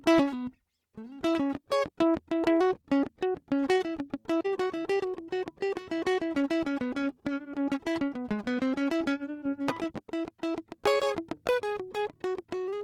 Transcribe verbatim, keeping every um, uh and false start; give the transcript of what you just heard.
(no speech)